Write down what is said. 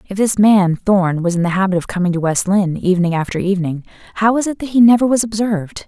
If this man, Thorne, was in the habit of coming to West Lynne evening after evening, how was it that he never was observed?